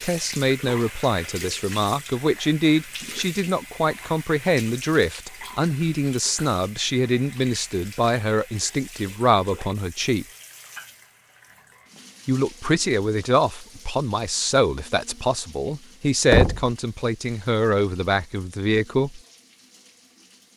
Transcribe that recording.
Tess made no reply to this remark, of which indeed she did not quite comprehend the drift, unheeding the snub she had administered by her instinctive rub upon her cheek. "You look prettier with it off, upon my soul, if that's possible," he said, contemplating her over the back of the vehicle.